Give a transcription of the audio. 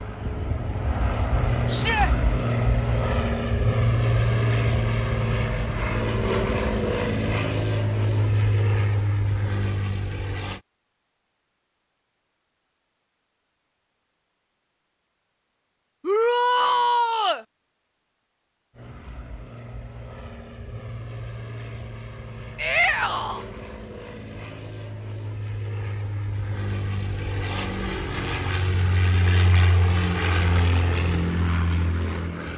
Shit!